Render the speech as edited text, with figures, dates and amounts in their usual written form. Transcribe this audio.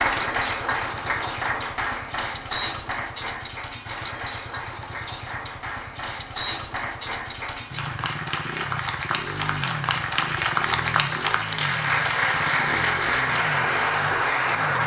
(no speech)